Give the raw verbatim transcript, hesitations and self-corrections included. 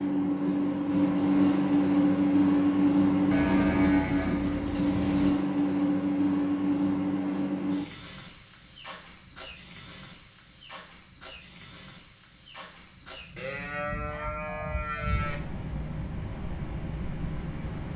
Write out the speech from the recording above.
(no speech)